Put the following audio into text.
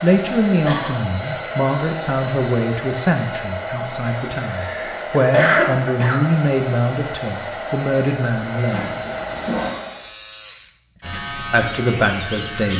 Later in the afternoon, Margaret found her way to a cemetery outside the town, where, under a newly made mound of turf, the murdered man lay. As to the banker's day